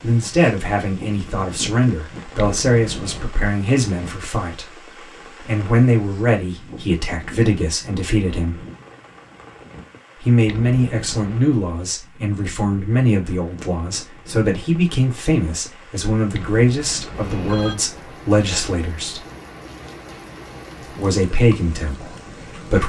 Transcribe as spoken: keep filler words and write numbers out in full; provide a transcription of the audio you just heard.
Instead of having any thought of surrender, Belisarius was preparing his men for fight, and when they were ready, he attacked Vitiges and defeated him. He made many excellent new laws and reformed many of the old laws, so that he became famous as one of the greatest of the world's legislators. Was a pagan temple, but